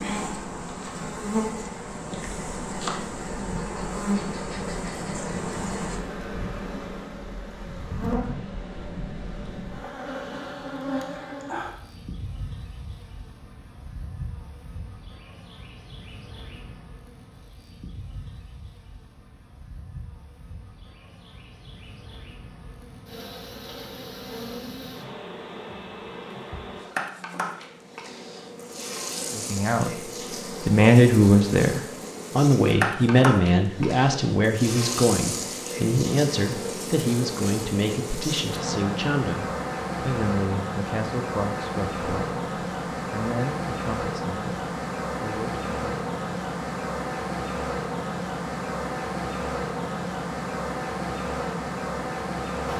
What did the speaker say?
Out. The man who was there. On the way, he met a man who asked him where he was going, and he answered that he was going to make a petition to Singh Chanda. Presently, the castle clock struck 12, and then the trumpet sounded.